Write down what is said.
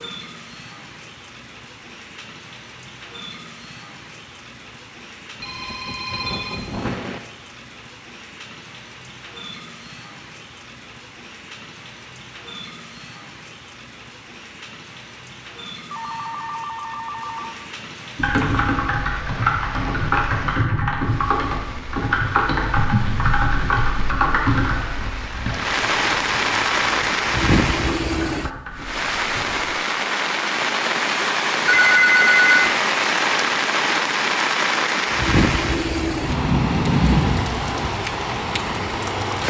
(no speech)